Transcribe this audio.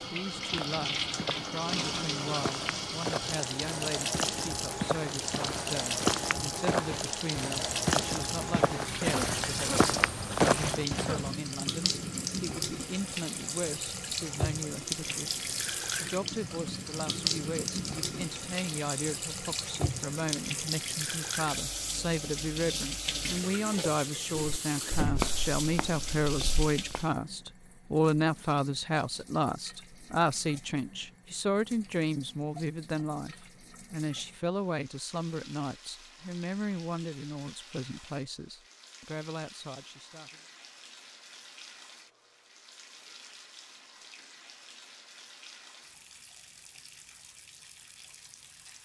These two last, crying between whiles, wondered how the young lady could keep up so good last day, and settled it between them that she was not likely to care what she had. Having been so long in London, it would be infinitely worse with no new activities. She dropped her voice at the last few words, entertaining the idea of hypocrisy for a moment in connection with her father, savoured of irreverence. And we on divers shores now cast shall meet our perilous voyage past, all in our Father's house at last. R.C. Trench. She saw it in dreams more vivid than life, and as she fell away to slumber at nights, her memory wandered in all its pleasant places. Gravel outside, she started.